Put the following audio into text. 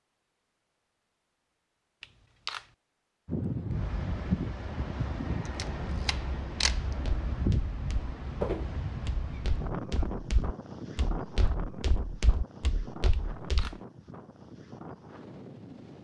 (no speech)